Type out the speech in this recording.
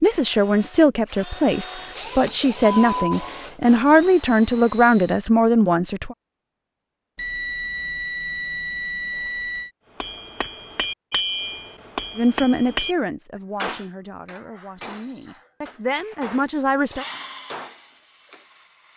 Mrs. Sherwin still kept her place, but she said nothing, and hardly turned to look round at us more than once or twice. Even from an appearance of watching her daughter or watching me. I respect them as much as I respect